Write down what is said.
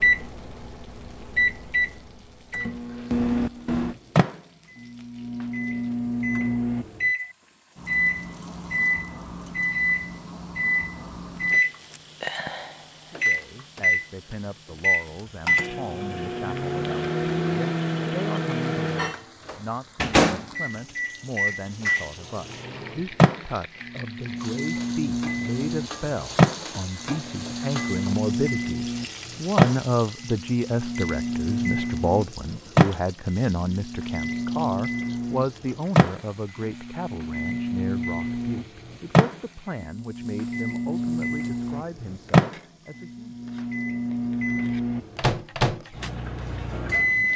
They pin up the laurels and the palm in the chapel of Alexandria, they are coming to work, not thinking of Clement more than he thought of us. This touch of the gray sea laid a spell on Cece's hankering morbidity. One of the GS directors, Mr. Baldwin, who had come in on Mr. Camp's car, was the owner of a great cattle ranch near Rock Butte. It was the plan which made him ultimately describe himself as a